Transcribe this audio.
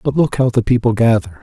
But look how the people gather.